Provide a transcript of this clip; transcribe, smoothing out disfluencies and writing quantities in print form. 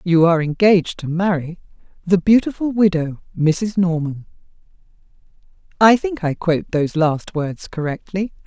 You are engaged to marry the beautiful widow, Mrs. Norman. I think I quote those last words correctly.